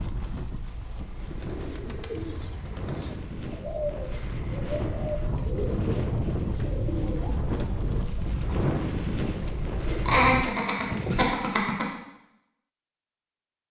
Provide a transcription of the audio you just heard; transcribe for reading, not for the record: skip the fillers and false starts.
(no speech)